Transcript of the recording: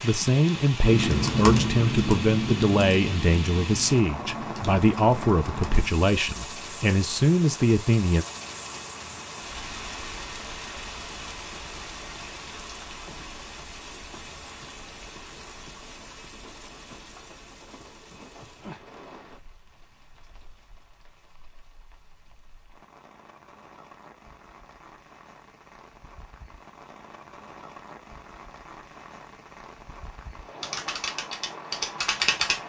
The same impatience urged him to prevent the delay and danger of a siege by the offer of a capitulation, and as soon as the Athenians